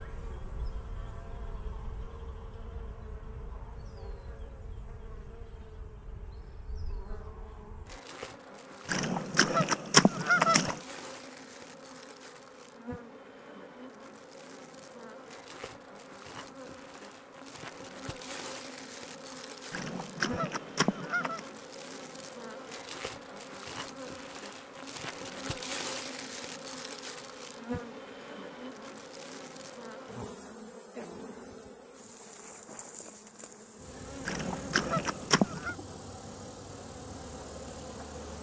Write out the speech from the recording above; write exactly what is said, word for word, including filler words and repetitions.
(no speech)